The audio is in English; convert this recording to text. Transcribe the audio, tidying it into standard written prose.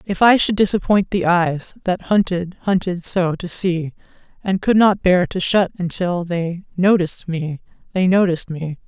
If I should disappoint the eyes that hunted so to see, and could not bear to shut until they noticed me,